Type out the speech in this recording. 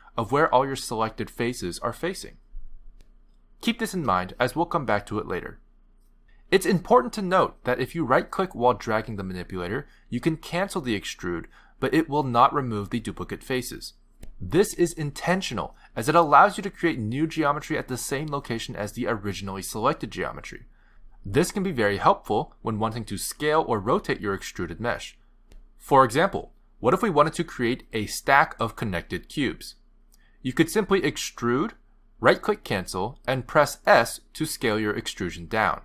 of where all your selected faces are facing. Keep this in mind as we'll come back to it later. It's important to note that if you right-click while dragging the manipulator, you can cancel the extrude, but it will not remove the duplicate faces. This is intentional, as it allows you to create new geometry at the same location as the originally selected geometry. This can be very helpful when wanting to scale or rotate your extruded mesh. For example, what if we wanted to create a stack of connected cubes? You could simply extrude, right-click cancel, and press S to scale your extrusion down.